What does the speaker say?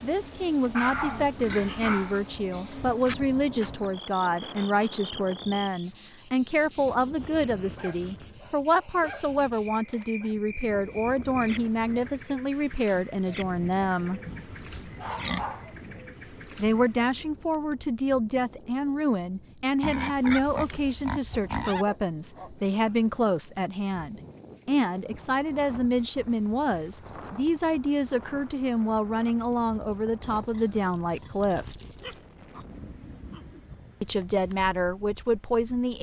This king was not defective in any virtue, but was religious towards God, and righteous towards men, and careful of the good of the city. For what part soever wanted to be repaired or adorned, he magnificently repaired and adorned them. They were dashing forward to deal death and ruin, and had had no occasion to search for weapons. They had been close at hand. And, excited as the midshipman was, these ideas occurred to him while running along over the top of the downlight cliff. Of dead matter which would poison the